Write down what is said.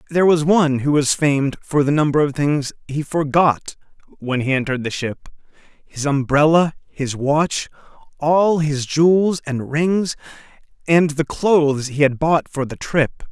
There was one who was famed for the number of things he forgot when he entered the ship. His umbrella, his watch, all his jewels and rings, and the clothes he had bought for the trip.